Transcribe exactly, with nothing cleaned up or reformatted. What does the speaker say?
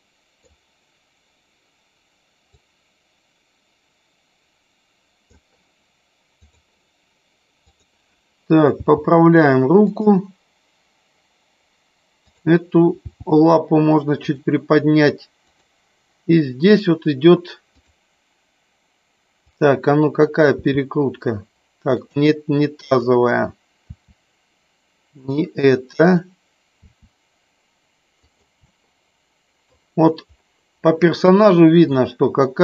Так, поправляем руку. Эту лапу можно чуть приподнять. И здесь вот идет... Так, а ну какая перекрутка? Так, нет, не тазовая. Не это. Вот по персонажу видно, что какая